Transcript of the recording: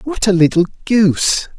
What a little goose!